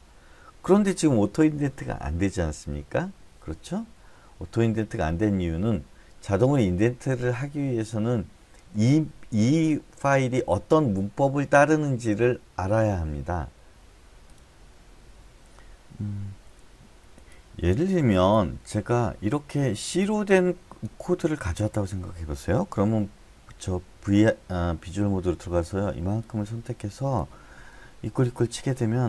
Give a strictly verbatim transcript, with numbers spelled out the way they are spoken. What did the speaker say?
그런데 지금 오토 인덴트가 안 되지 않습니까? 그렇죠? 오토 인덴트가 안 된 이유는 자동으로 인덴트를 하기 위해서는 이, 이 파일이 어떤 문법을 따르는지를 알아야 합니다. 음, 예를 들면 제가 이렇게 C로 된 코드를 가져왔다고 생각해 보세요. 그러면 저 V, 아, 비주얼 모드로 들어가서요, 이만큼을 선택해서 이꼴 이꼴 치게 되면